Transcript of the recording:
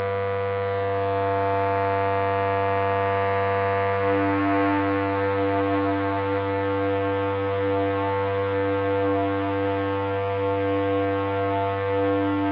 (no speech)